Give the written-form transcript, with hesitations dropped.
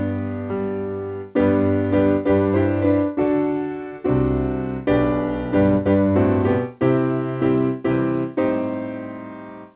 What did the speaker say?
(no speech)